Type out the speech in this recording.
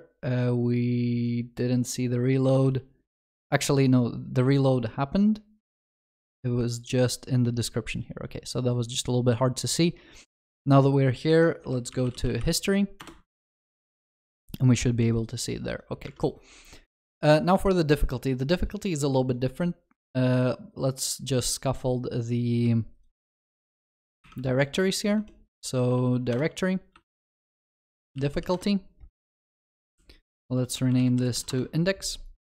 we didn't see the reload. Actually, no, the reload happened. It was just in the description here. Okay, so that was just a little bit hard to see. Now that we're here, let's go to history. And we should be able to see it there. Okay, cool. Now for the difficulty. The difficulty is a little bit different. Let's just scaffold the directories here. So directory, difficulty. Let's rename this to index.